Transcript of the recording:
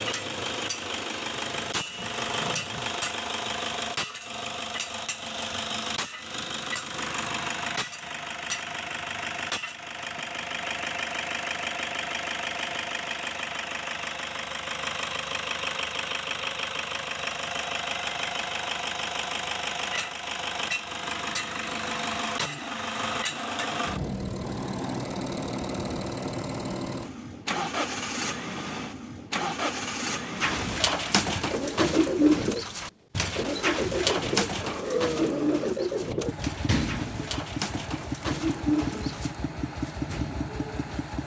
(no speech)